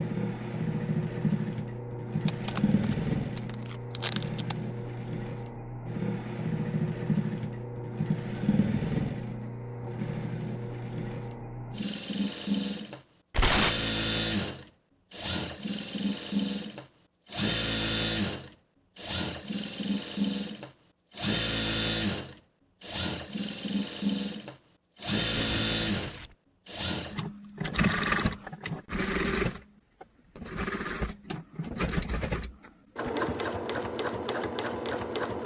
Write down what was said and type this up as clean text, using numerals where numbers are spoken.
(no speech)